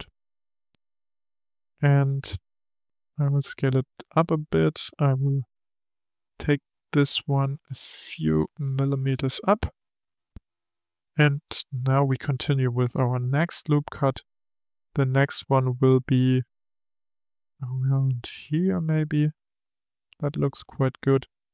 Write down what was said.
And I will scale it up a bit. I will take this one a few millimeters up. And now we continue with our next loop cut. The next one will be around here maybe. That looks quite good.